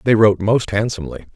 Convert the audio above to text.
They wrote most handsomely.